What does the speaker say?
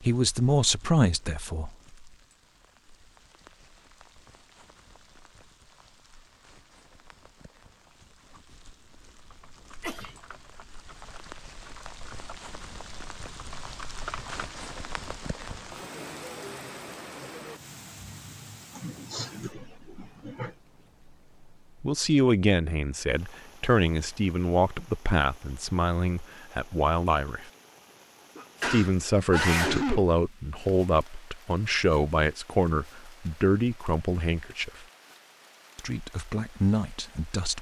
He was the more surprised, therefore. "We'll see you again," Haines said, turning as Stephen walked up the path and smiling at Wild Irish. Stephen suffered him to pull out and hold up on show by its corner a dirty, crumpled handkerchief. Street of black night and dust